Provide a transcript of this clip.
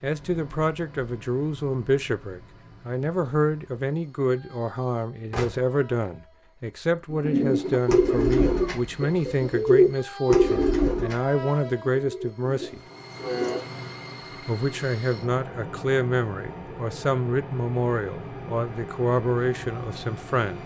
As to the project of a Jerusalem bishopric, I never heard of any good or harm it has ever done, except what it has done for me, which many think a great misfortune, and I one of the greatest of mercy, of which I have not a clear memory, or some written memorial, or the corroboration of some friend.